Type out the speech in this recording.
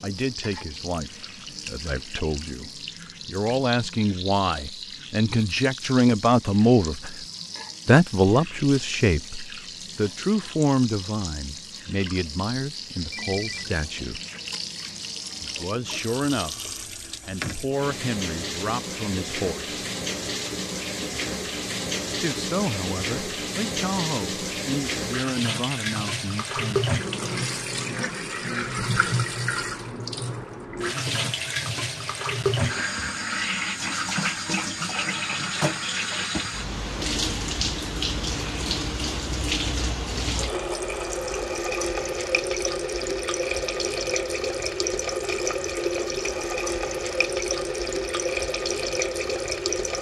I did take his life, as I've told you. You're all asking why, and conjecturing about the motive. That voluptuous shape, the true form divine, may be admired in the cold statue. It was sure enough, and poor Henry dropped from his horse. If so, however, Lake Tahoe and Sierra Nevada mountains.